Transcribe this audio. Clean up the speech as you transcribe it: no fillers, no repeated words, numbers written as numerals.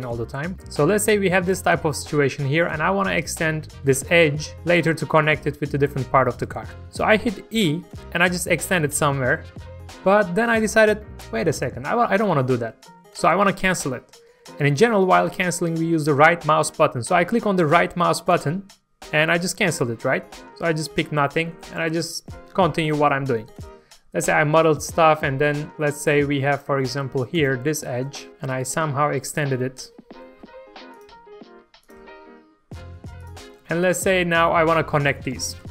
all the time. So let's say we have this type of situation here and I want to extend this edge later to connect it with a different part of the car. So I hit E and I just extend it somewhere, but then I decided, wait a second, I don't want to do that. So I want to cancel it. And in general, while canceling, we use the right mouse button. So I click on the right mouse button and I just canceled it, right? So I just pick nothing and I just continue what I'm doing. Let's say I modeled stuff and then let's say we have, for example, here this edge and I somehow extended it. And let's say now I want to connect these.